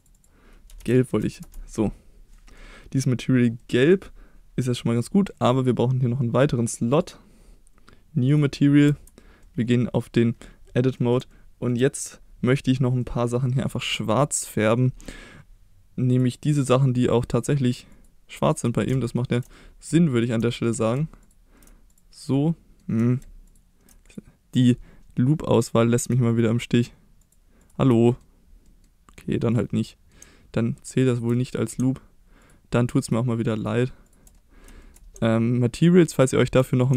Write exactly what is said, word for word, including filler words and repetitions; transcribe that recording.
Gelb wollte ich. So. Dieses Material gelb ist ja schon mal ganz gut, aber wir brauchen hier noch einen weiteren Slot. New Material. Wir gehen auf den Edit Mode und jetzt möchte ich noch ein paar Sachen hier einfach schwarz färben. Nämlich diese Sachen, die auch tatsächlich schwarz sind bei ihm. Das macht ja Sinn, würde ich an der Stelle sagen. So. Hm. Die Loop-Auswahl lässt mich mal wieder im Stich. Hallo. Okay, dann halt nicht. Dann zählt das wohl nicht als Loop. Dann tut es mir auch mal wieder leid. Ähm, Materials, falls ihr euch dafür noch ein